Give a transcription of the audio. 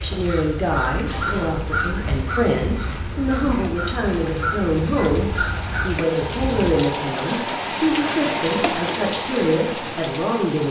Missionary Guy, philosophy, and friend, in the humble retirement of his own home, he was a tailor in the town, whose assistant at such periods had long been